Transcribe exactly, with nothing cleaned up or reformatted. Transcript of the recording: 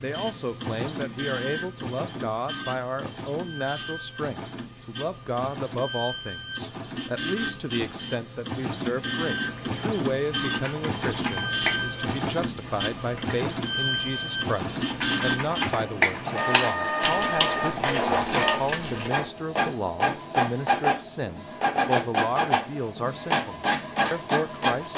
They also claim that we are able to love God by our own natural strength, to love God above all things, at least to the extent that we observe grace. The true way of becoming a Christian is to be justified by faith in Jesus Christ, and not by the works of the law. Paul has good reason for calling the minister of the law the minister of sin, for the law reveals our sinfulness. Therefore Christ